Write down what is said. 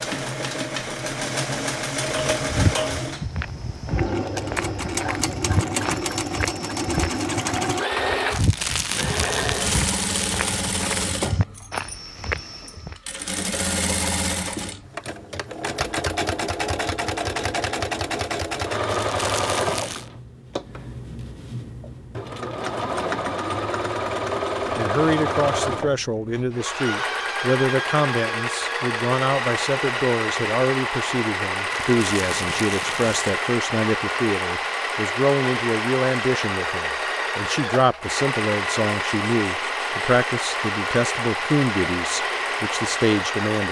Hurried across the threshold into the street. Whether the combatants who had gone out by separate doors had already preceded him. Enthusiasm she had expressed that first night at the theater was growing into a real ambition with her, and she dropped the simple old song she knew to practice the detestable coon ditties which the stage demanded.